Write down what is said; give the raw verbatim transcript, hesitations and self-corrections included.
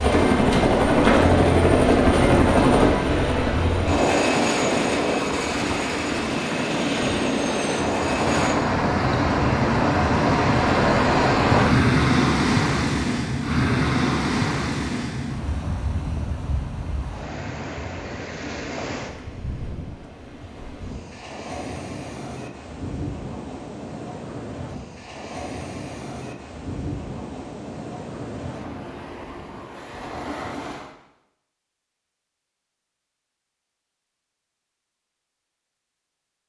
(no speech)